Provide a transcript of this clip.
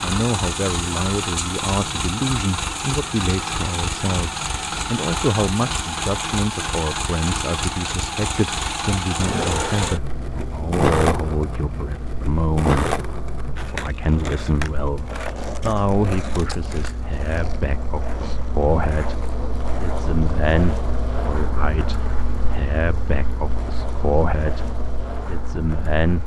I know how very loud we are to delusion in what relates to ourselves, and also how much the judgments of our friends are to be suspected when we meet our temper. Hold your breath a moment, for I can listen well. Now he pushes his hair back off his forehead. It's a man. Right. Hair back off his forehead. It's a man.